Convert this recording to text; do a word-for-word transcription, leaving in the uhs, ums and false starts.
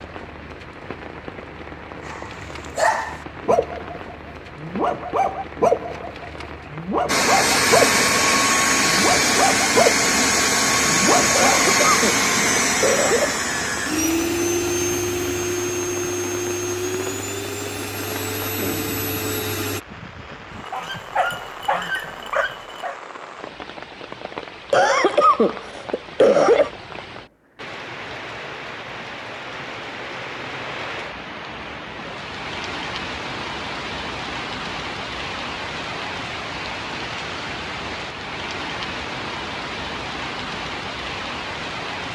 (no speech)